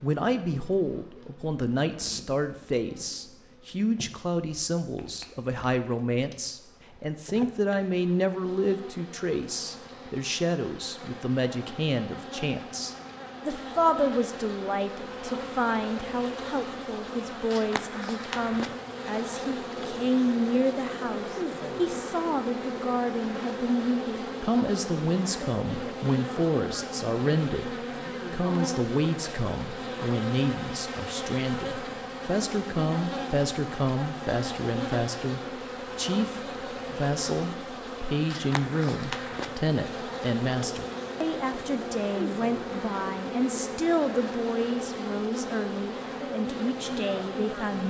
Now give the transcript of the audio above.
When I behold upon the night's starred face huge cloudy symbols of a high romance, and think that I may never live to trace their shadows with the magic hand of chance. The father was delighted to find how helpful his boys had become. As he came near the house, he saw that the garden had been weeded. Come as the winds come when forests are rended. Come as the waves come when navies are stranded. Faster come, faster come, faster and faster. Chief, vassal, page and groom, tenant and master. Day after day went by, and still the boys rose early, and each day they found